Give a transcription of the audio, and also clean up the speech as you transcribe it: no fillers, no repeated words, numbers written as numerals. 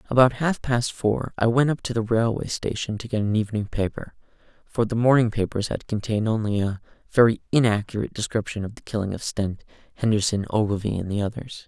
About 4:30, I went up to the railway station to get an evening paper, for the morning papers had contained only a very inaccurate description of the killing of Stent, Henderson, Ogilvy, and the others.